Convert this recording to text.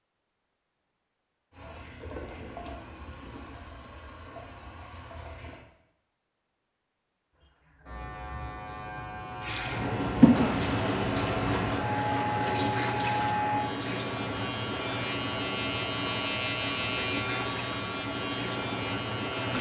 (no speech)